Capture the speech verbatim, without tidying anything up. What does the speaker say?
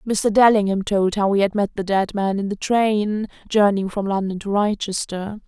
Mister Dellingham told how he had met the dead man in the train, journeying from London to Wrychester.